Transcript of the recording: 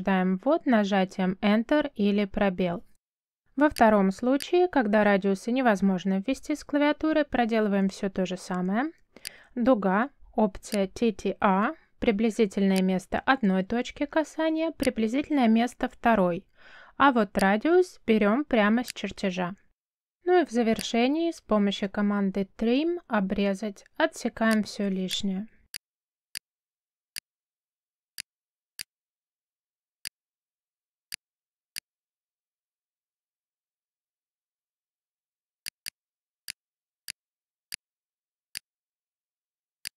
подтверждаем ввод нажатием Enter или пробел. Во втором случае, когда радиусы невозможно ввести с клавиатуры, проделываем все то же самое. Дуга, опция TTA, приблизительное место одной точки касания, приблизительное место второй. А вот радиус берем прямо с чертежа. Ну и в завершении с помощью команды Trim обрезать, отсекаем все лишнее.